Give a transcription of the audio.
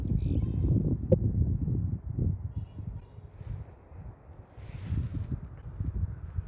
(no speech)